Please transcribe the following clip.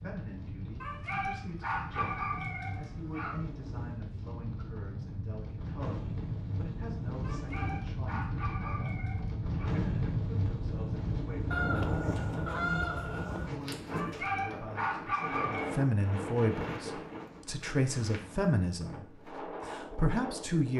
Feminine beauty precedes object, as you would any design of flowing curves and delicate color, but it has no sexual charm. Women put themselves in this way feminine foibles, to traces of feminism. Perhaps 2 years